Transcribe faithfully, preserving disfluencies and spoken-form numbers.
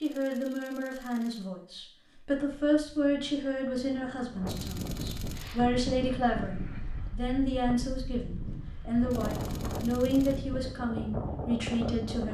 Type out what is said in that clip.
she heard the murmur of Hannah's voice, but the first word she heard was in her husband's tones. "Where is Lady Clavering?" Then the answer was given, and the wife, knowing that he was coming, retreated to her